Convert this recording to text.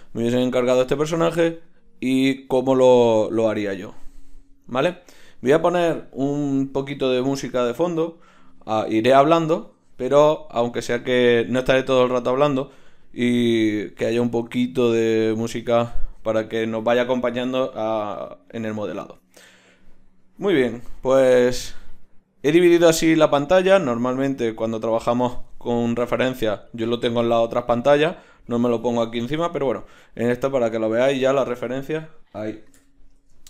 me hubiesen encargado este personaje y cómo lo haría yo, ¿vale? Voy a poner un poquito de música de fondo, iré hablando, pero aunque sea que no estaré todo el rato hablando, y que haya un poquito de música para que nos vaya acompañando en el modelado. Muy bien, pues he dividido así la pantalla. Normalmente cuando trabajamos con referencia yo lo tengo en las otras pantallas, no me lo pongo aquí encima, pero bueno, en esta para que lo veáis ya la referencia ahí.